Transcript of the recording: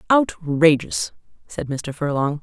"Outrageous," said Mr. Furlong.